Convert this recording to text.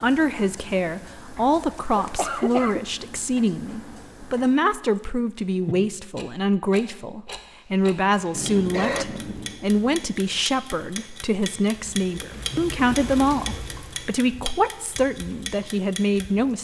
Under his care, all the crops flourished exceedingly. But the master proved to be wasteful and ungrateful, and Rubezahl soon left him and went to be shepherd to his next neighbor, who counted them all, but to be quite certain that he had made no mistake.